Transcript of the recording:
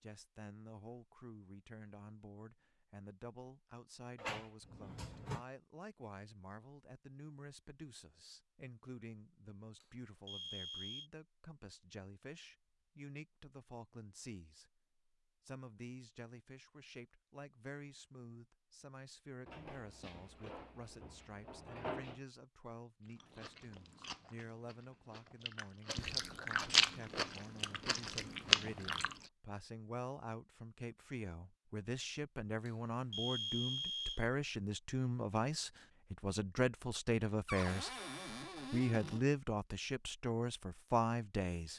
Just then the whole crew returned on board, and the double outside door was closed. I likewise marveled at the numerous Pedusas, including the most beautiful of their breed, the compass jellyfish, unique to the Falkland Seas. Some of these jellyfish were shaped like very smooth, semi-spheric parasols with russet stripes and fringes of 12 neat festoons. Near 11 o'clock in the morning, we touched off at Capricorn on the 37th meridian, passing well out from Cape Frio. Were this ship and everyone on board doomed to perish in this tomb of ice? It was a dreadful state of affairs. We had lived off the ship's stores for 5 days.